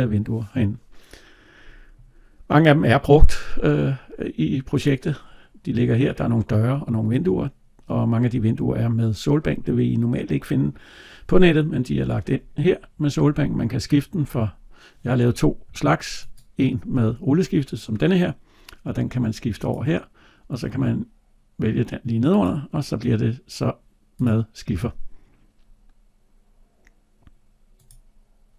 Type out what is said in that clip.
vinduer herinde. Mange af dem er brugt i projektet. De ligger her, der er nogle døre og nogle vinduer, og mange af de vinduer er med solbænk. Det vil I normalt ikke finde på nettet, men de er lagt ind her med solbænk. Man kan skifte den for, jeg har lavet 2 slags. En med rulleskifte, som denne her, og den kan man skifte over her, og så kan man vælge den lige nedenunder, og så bliver det så med skiffer.